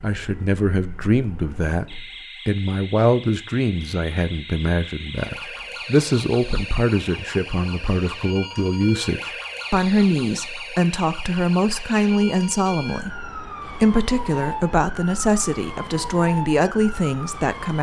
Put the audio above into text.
I should never have dreamed of that. In my wildest dreams, I hadn't imagined that. This is open partisanship on the part of colloquial usage. On her knees, and talked to her most kindly and solemnly, in particular about the necessity of destroying the ugly things that come